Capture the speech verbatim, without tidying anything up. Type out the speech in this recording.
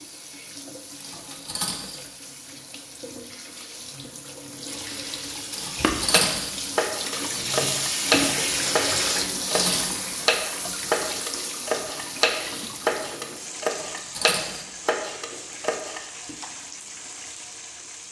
(no speech)